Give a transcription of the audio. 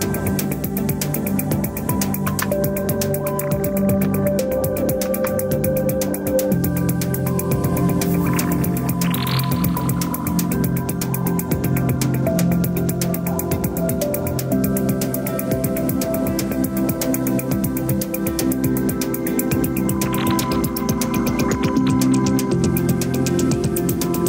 (no speech)